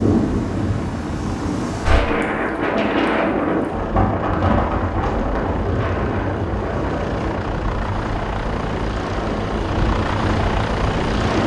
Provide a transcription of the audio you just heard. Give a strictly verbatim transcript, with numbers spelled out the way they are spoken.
(no speech)